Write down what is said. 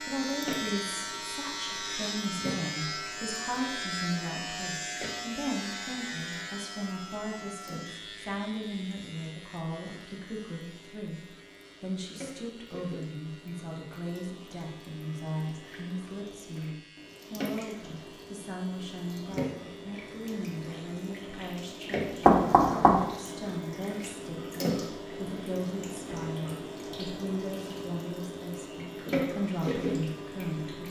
Though he is such a famous man, his heart is in the right place. And then, faintly, as from a far distance, sounded in her ear the call of the cuckoo 3. Then she stooped over him and saw the glaze of death in his eyes, and his lips moved. Moreover, the sun was shining brightly, and it gleamed in the window of the parish church, of stone very stately, with a gilded spire, with windows of wondrous ice and dropping in the current.